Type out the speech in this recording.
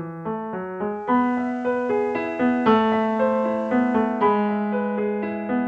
(no speech)